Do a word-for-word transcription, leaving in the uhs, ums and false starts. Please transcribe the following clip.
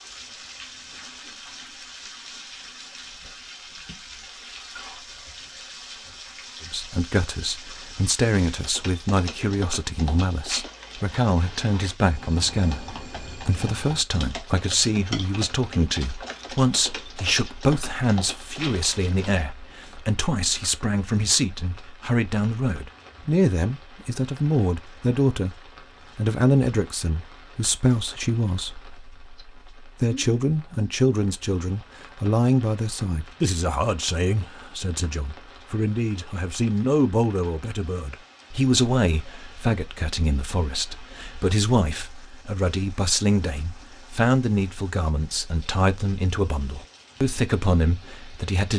And gutters, and staring at us with neither curiosity nor malice. Rakhal had turned his back on the scanner, and for the first time I could see who he was talking to. Once he shook both hands furiously in the air, and twice he sprang from his seat and hurried down the road. Near them is that of Maud, their daughter, and of Alan Edrickson, whose spouse she was. Their children and children's children are lying by their side. "This is a hard saying," said Sir John, "for indeed I have seen no bolder or better bird." He was away faggot-cutting in the forest, but his wife, a ruddy, bustling dame, found the needful garments and tied them into a bundle, so thick upon him that he had to